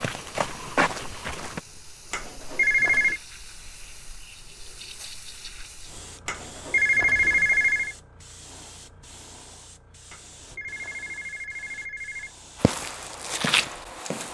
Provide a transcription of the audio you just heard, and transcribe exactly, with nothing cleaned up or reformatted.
(no speech)